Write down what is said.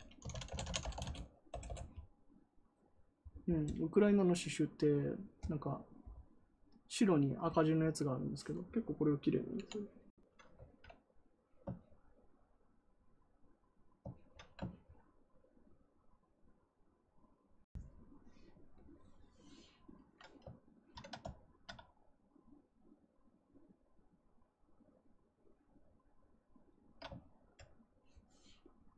ウクライナの刺繍ってなんか白に赤地のやつがあるんですけど、結構これが綺麗なんですよ。